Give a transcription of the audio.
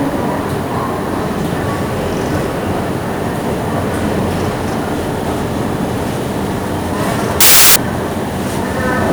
(no speech)